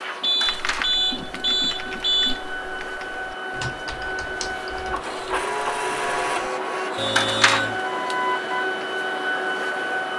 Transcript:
(no speech)